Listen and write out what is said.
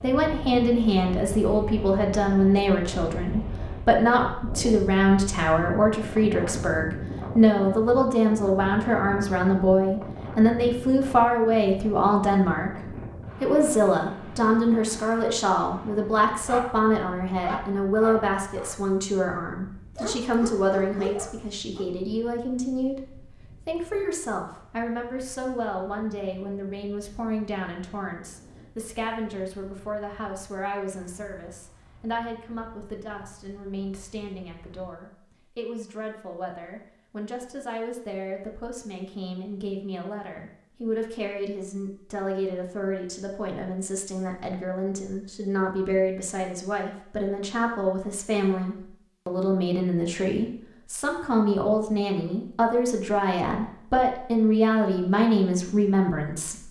They went hand in hand as the old people had done when they were children, but not to the Round Tower or to Friedrichsburg. No, the little damsel wound her arms round the boy, and then they flew far away through all Denmark. It was Zillah, donned in her scarlet shawl, with a black silk bonnet on her head and a willow basket swung to her arm. Did she come to Wuthering Heights because she hated you? I continued. Think for yourself. I remember so well one day when the rain was pouring down in torrents. The scavengers were before the house where I was in service, and I had come up with the dust and remained standing at the door. It was dreadful weather, when just as I was there, the postman came and gave me a letter. He would have carried his delegated authority to the point of insisting that Edgar Linton should not be buried beside his wife, but in the chapel with his family, the little maiden in the tree. Some call me Old Nanny, others a Dryad, but in reality my name is Remembrance.